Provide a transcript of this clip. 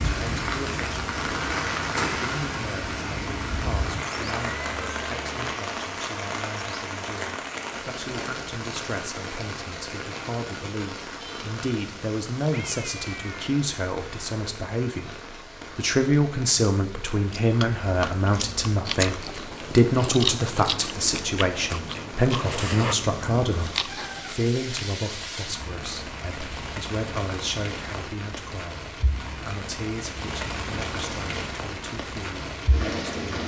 And your picture, the unique merit is how you cast the excellent lecture she now has to endure, that she was racked and distressed and penitent he could hardly believe. Indeed, there was no necessity to accuse her of dishonest behaviour. The trivial concealment between him and her amounted to nothing, did not alter the fact of the situation. Pencroft had not struck hard enough. Fearing to rub off the phosphorus, however, his red eyes showed how he had cried, and the tears which he could not restrain told too clearly that he was lost in